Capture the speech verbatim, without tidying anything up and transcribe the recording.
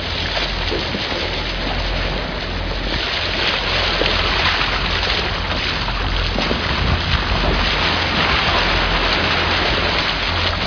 (no speech)